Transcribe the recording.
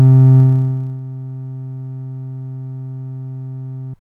(no speech)